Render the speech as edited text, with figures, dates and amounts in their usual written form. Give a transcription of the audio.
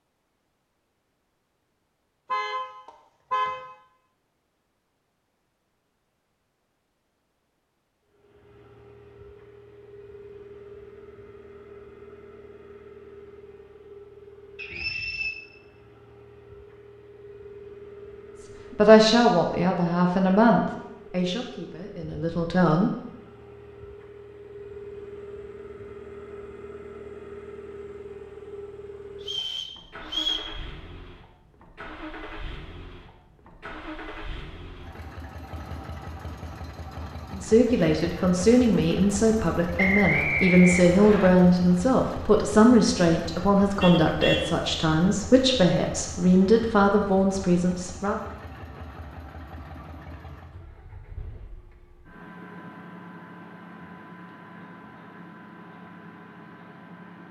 But I shall want the other half in a month. A shopkeeper in a little town. Circulated concerning me in so public a manner. Even Sir Hildebrand himself put some restraint upon his conduct at such times, which perhaps rendered Father Vaughan's presence rough.